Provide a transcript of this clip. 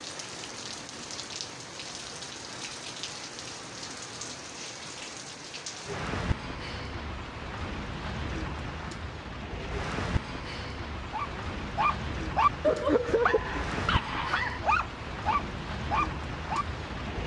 (no speech)